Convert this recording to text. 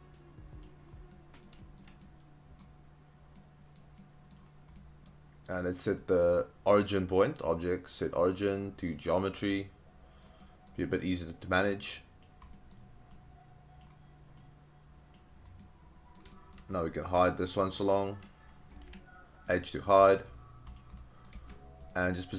And let's set the origin point, object, set origin to geometry. Be a bit easier to manage. Now we can hide this one so long. Edge to hide. And just